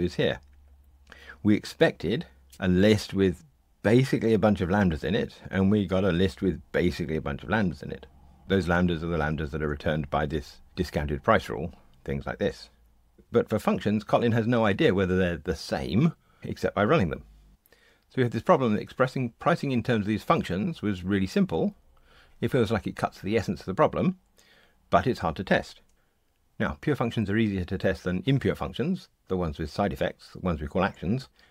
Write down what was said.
here. We expected a list with basically a bunch of lambdas in it, and we got a list with basically a bunch of lambdas in it. Those lambdas are the lambdas that are returned by this discounted price rule, things like this. But for functions, Kotlin has no idea whether they're the same, except by running them. So we have this problem that expressing pricing in terms of these functions was really simple. It feels like it cuts to the essence of the problem, but it's hard to test. Now, pure functions are easier to test than impure functions, the ones with side effects, the ones we call actions,